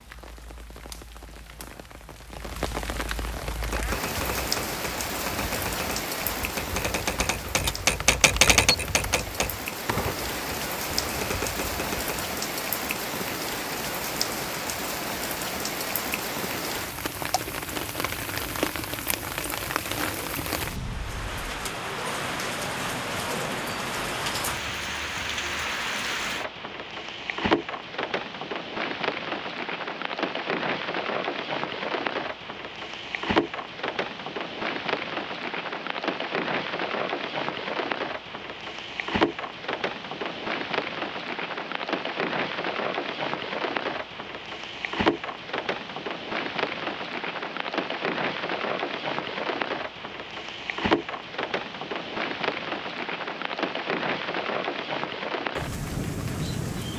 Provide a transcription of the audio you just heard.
(no speech)